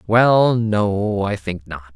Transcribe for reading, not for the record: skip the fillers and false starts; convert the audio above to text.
Well, no, I think not.